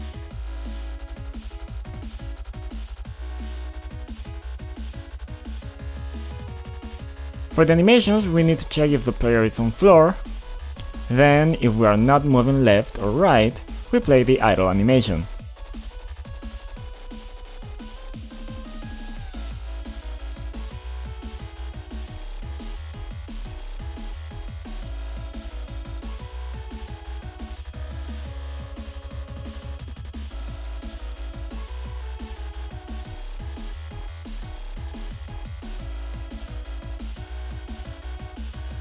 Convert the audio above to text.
For the animations, we need to check if the player is on floor. Then, if we are not moving left or right, we play the idle animation.